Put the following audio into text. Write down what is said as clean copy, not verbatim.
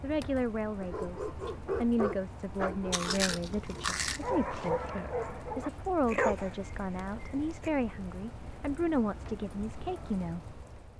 The regular railway ghosts. I mean the ghosts of ordinary railway literature. It's only poor things. There's a poor old beggar just gone out, and he's very hungry, and Bruno wants to give him his cake, you know.